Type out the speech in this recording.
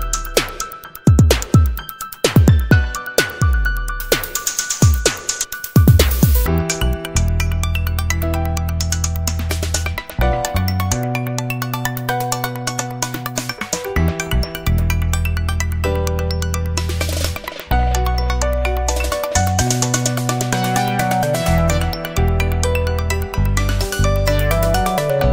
(no speech)